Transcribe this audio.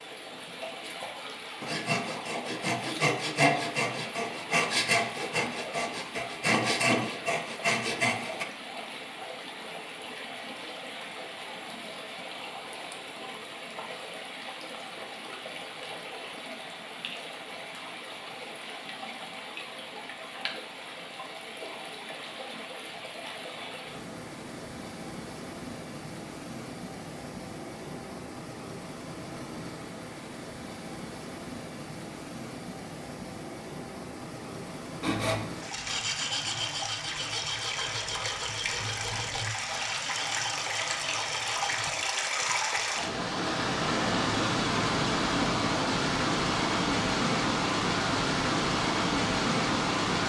(no speech)